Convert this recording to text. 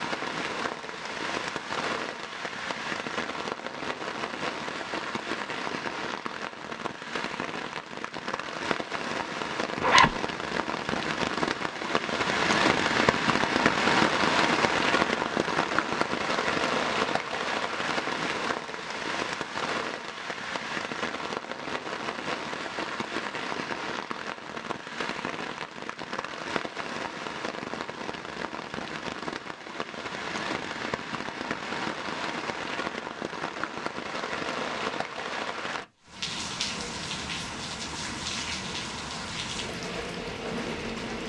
(no speech)